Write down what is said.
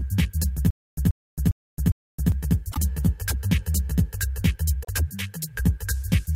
(no speech)